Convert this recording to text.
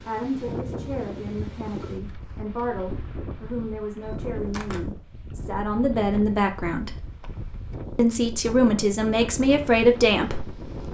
Adam took his chair again mechanically, and Bartle, for whom there was no chair remaining, sat on the bed in the background. "Tendency to rheumatism makes me afraid of damp."